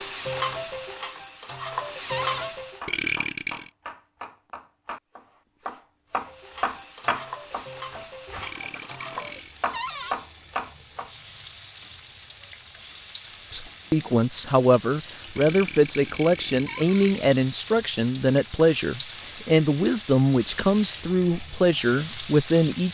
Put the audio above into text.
Sequence, however, rather fits a collection aiming at instruction than at pleasure, and the wisdom which comes through pleasure within each